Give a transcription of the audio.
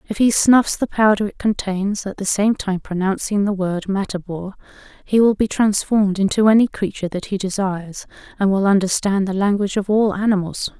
If he snuffs the powder it contains, at the same time pronouncing the word Matabor, he will be transformed into any creature that he desires, and will understand the language of all animals.